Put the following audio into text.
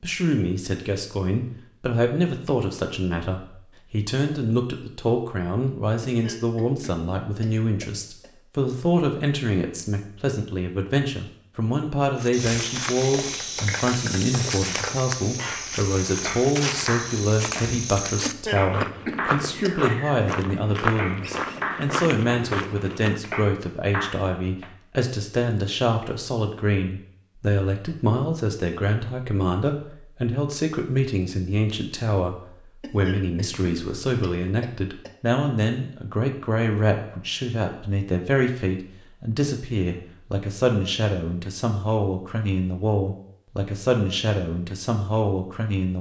"Beshrew me," said Gascoyne, "but I have never thought of such a matter." He turned and looked at the tall crown rising into the warm sunlight with a new interest, for the thought of entering it smacked pleasantly of adventure. From one part of these ancient walls, and fronting the inner court of the castle, arose a tall, circular, heavy buttressed tower, considerably higher than the other buildings, and so mantled with a dense growth of aged ivy as to stand a shaft of solid green. They elected Myles as their Grand High Commander, and held secret meetings in the ancient tower, where many mysteries were soberly enacted. Now and then a great gray rat would shoot out beneath their very feet, and disappear like a sudden shadow into some hole or cranny in the wall.